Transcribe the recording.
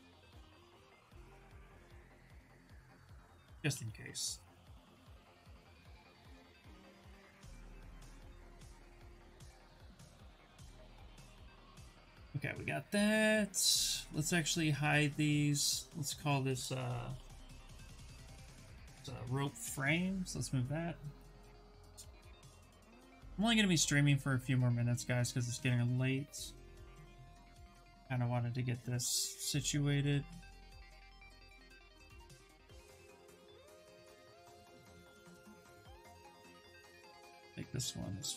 Just in case. Okay, we got that. Let's actually hide these. Let's call this rope frames. Let's move that. I'm only going to be streaming for a few more minutes, guys, because it's getting late. Kind of wanted to get this situated. I think this one is